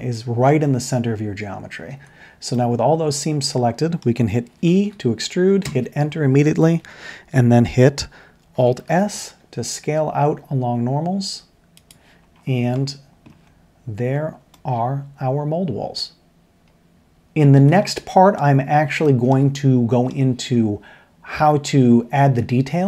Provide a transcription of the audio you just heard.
is right in the center of your geometry. So now with all those seams selected, we can hit E to extrude, hit enter immediately, and then hit Alt-S to scale out along normals. And there are our mold walls. In the next part, I'm actually going to go into how to add the detail